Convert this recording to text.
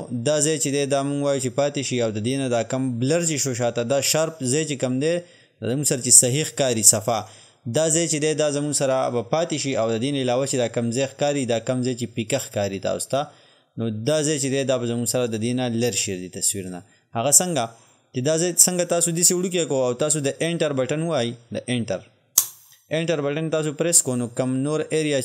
دا ځای چې دی دا موږ وایو چې پاتې شي او د دې نه دا کم بلر چې شو شاته دا شارپ ځای چې کم دی زموږ سره چې صحیح ښکاري صفا دا ځای چې دی دا زموږ سره به پاتې شي او د دې نه علاوه چې دا کم ځای ښکاري دا کم ځای چې پیکه ښکاري تاسو ته نو دا ځای چې دی دا به زموږ سره د دې نه لر شي د تصویر نه هغه څنګه چې دا ځای څنګه تاسو داسې وړوکی کوو او تاسو د انټر بټن وایي د انټر بټن تاسو پریس کو نو کم نور ایریا